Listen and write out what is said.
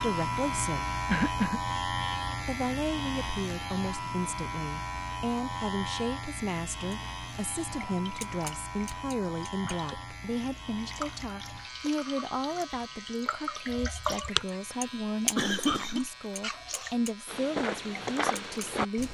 directly, sir. The valet reappeared almost instantly, and, having shaved his master, assisted him to dress entirely in black. They had finished their talk. He had heard all about the blue cockades that the girls had worn at Miss Patton's school, and of Sylvia's refusal to salute